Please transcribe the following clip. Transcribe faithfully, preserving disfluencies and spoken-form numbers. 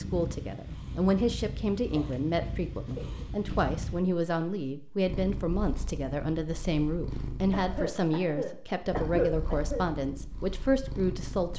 school together, and when his ship came to England met frequently, and twice, when he was on leave, we had been for months together under the same roof, and had for some years kept up a regular correspondence, which first grew desultory